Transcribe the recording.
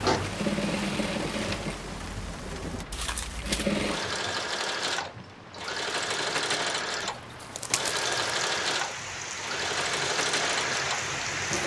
(no speech)